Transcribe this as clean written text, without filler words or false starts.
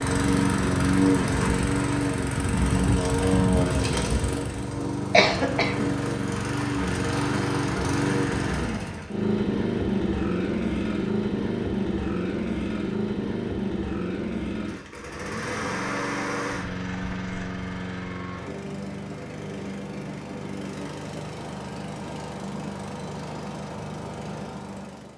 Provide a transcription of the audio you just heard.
(no speech)